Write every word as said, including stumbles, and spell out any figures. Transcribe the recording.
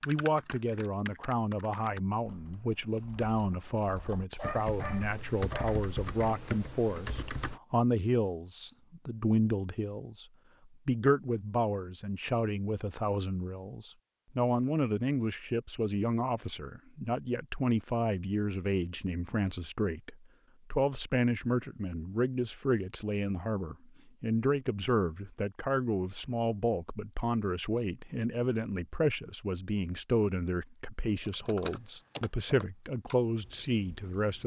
We walked together on the crown of a high mountain, which looked down afar from its proud natural towers of rock and forest, on the hills, the dwindled hills, begirt with bowers and shouting with a thousand rills. Now on one of the English ships was a young officer, not yet twenty-five years of age, named Francis Drake. Twelve Spanish merchantmen rigged as frigates lay in the harbor, and Drake observed that cargo of small bulk but ponderous weight, and evidently precious, was being stowed in their capacious holds. The Pacific, a closed sea to the rest of